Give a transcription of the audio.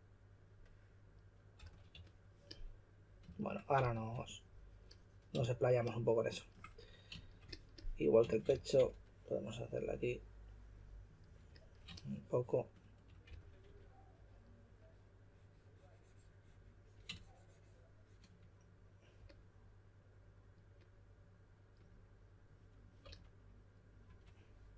Bueno, ahora nos explayamos un poco en eso. Igual que el pecho, podemos hacerle aquí un poco.